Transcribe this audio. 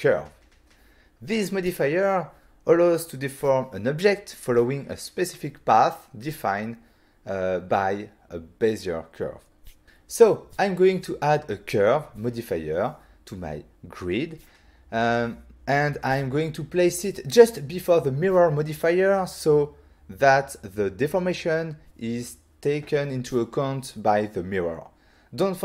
curve. This modifier allows us to deform an object following a specific path defined by a Bezier curve. So I'm going to add a curve modifier to my grid, and I'm going to place it just before the mirror modifier so that the deformation is taken into account by the mirror. Don't